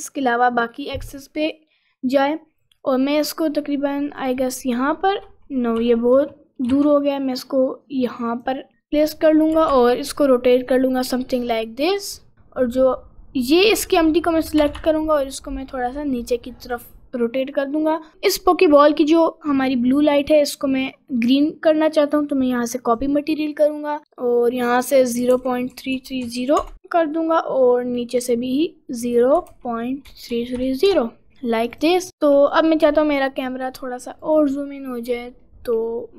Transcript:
इसके अलावा बाकी एक्सेस पे जाए और मैं इसको तकरीबन आई गेस यहाँ पर नो, ये बहुत दूर हो गया, मैं इसको यहाँ पर प्लेस कर लूँगा और इसको रोटेट कर लूँगा समथिंग लाइक दिस। और जो ये इसके एम्प्टी को मैं सिलेक्ट करूँगा और इसको मैं थोड़ा सा नीचे की तरफ रोटेट कर दूंगा। इस पोकेबॉल की जो हमारी ब्लू लाइट है इसको मैं ग्रीन करना चाहता हूँ, तो मैं यहाँ से कॉपी मटेरियल करूँगा और यहाँ से 0.330 कर दूंगा और नीचे से भी 0.330 लाइक दिस। तो अब मैं चाहता हूँ मेरा कैमरा थोड़ा सा और जूम इन हो जाए, तो